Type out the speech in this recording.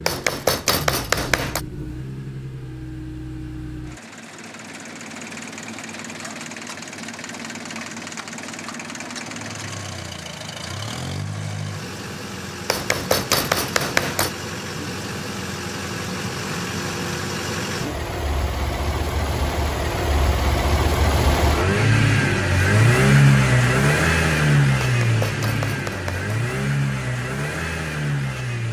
(no speech)